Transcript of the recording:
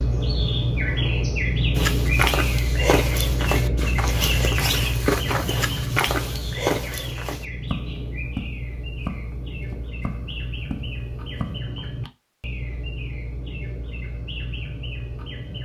(no speech)